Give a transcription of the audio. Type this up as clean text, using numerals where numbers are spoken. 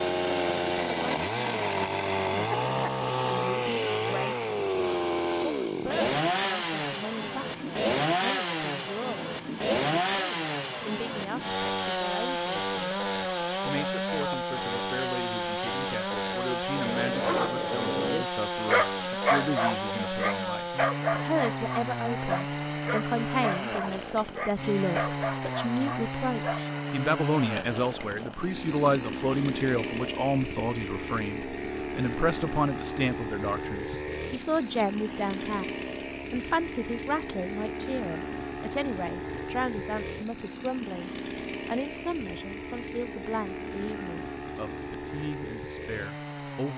Make the fourth in search of a fair lady who's been taken captive, or to obtain a magic tablet that will heal the sufferer and cure diseases in a prolonged life. The hers were ever open, and contained, in their soft deathly look, such mute reproach. In Babylonia, as elsewhere, the priests utilized the floating material from which all mythologies were framed, and impressed upon it the stamp of their doctrines. He saw Jem was downcast, and fancied his rattle might cheer him. At any rate, it drowned his aunt's muttered grumblings, and in some measure concealed the blank of the evening. Of fatigue and despair, old